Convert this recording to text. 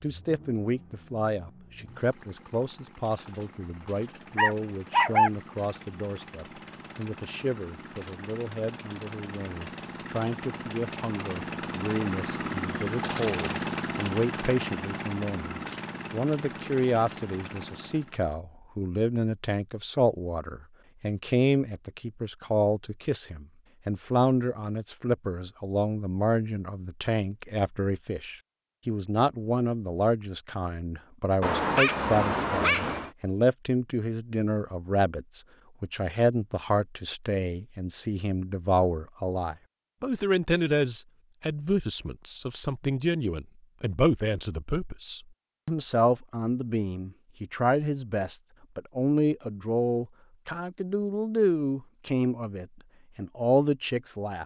Too stiff and weak to fly up, she crept as close as possible to the bright glow which shone across the doorstep, and with a shiver put her little head under her wing, trying to forget hunger, weariness, and the bitter cold, and wait patiently for morning. One of the curiosities was a sea cow who lived in a tank of salt water, and came at the keeper's call to kiss him, and flounder on its flippers along the margin of the tank after a fish. He was not one of the largest kind, but I was quite satisfied, and left him to his dinner of rabbits, which I hadn't the heart to stay and see him devour alive. Both are intended as advertisements of something genuine, and both answer the purpose. Himself on the beam, he tried his best, but only a droll cock-a-doodle-doo came of it, and all the chicks laughed.